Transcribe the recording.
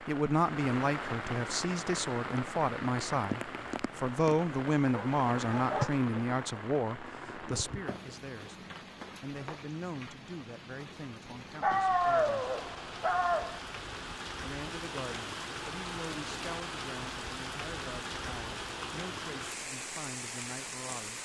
it would not be unlikely to have seized a sword and fought at my side. For though the women of Mars are not trained in the arts of war, the spirit is theirs, and they have been known to do that very thing upon countless occasions. We ran to the garden, but even though we scoured the ground for the entire garden hour, no trace could be found of the night marauders.